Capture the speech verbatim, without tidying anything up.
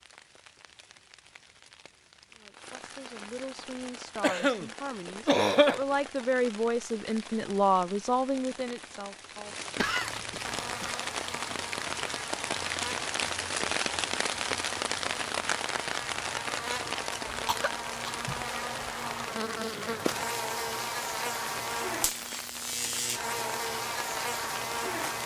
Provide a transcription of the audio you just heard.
Of little swinging stars and harmonies that were like the very voice of infinite law, resolving within itself all.